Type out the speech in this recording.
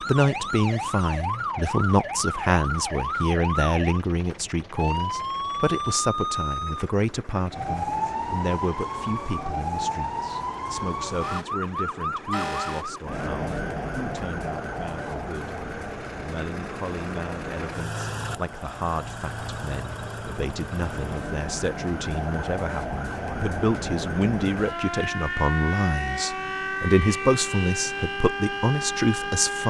The night being fine, little knots of hands were here and there lingering at street corners, but it was supper time with the greater part of them, and there were but few people in the streets. The smoke serpents were indifferent who was lost or found, who turned out bad or good. The melancholy mad elephants, like the hard fact of men, abated nothing of their set routine whatever happened, had built his windy reputation upon lies, and in his boastfulness had put the honest truth as far